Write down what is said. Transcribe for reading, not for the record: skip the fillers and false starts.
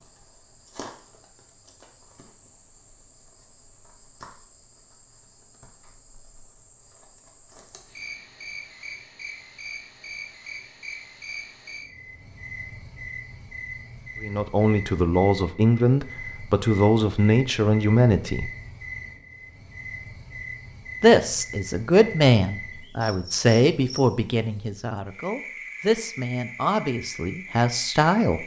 Not only to the laws of England, but to those of nature and humanity. This is a good man, I would say before beginning his article. This man obviously has style.